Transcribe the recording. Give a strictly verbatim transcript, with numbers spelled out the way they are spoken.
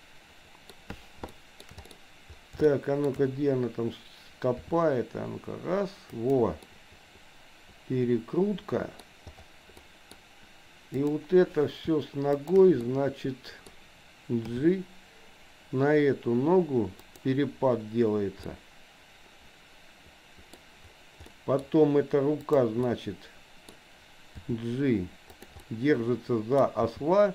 Так, а ну-ка, где она там копает? А ну-ка, раз, во. Перекрутка. И вот это все с ногой, значит, G на эту ногу перепад делается. Потом эта рука, значит, G держится за осла.